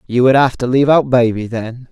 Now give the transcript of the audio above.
You would have to leave out baby then.